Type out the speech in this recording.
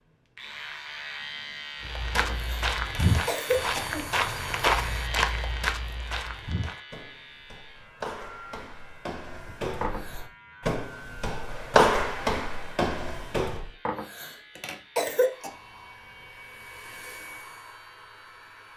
(no speech)